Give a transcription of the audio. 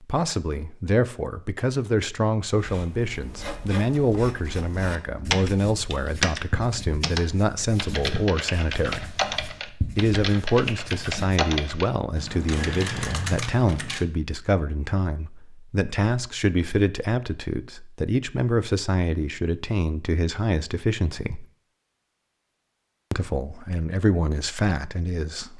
Possibly, therefore, because of their strong social ambitions, the manual workers in America, more than elsewhere, adopt a costume that is not sensible or sanitary. It is of importance to society as well as to the individual that talent should be discovered in time, that tasks should be fitted to aptitudes, that each member of society should attain to his highest efficiency. And everyone is fat and is,